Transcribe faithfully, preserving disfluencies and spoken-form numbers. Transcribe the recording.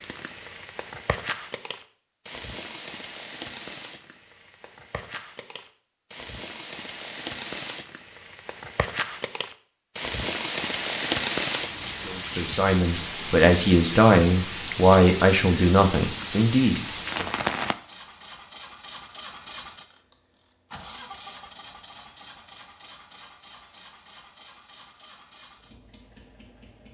Answered Simon, but as he is dying, why, I shall do nothing, indeed.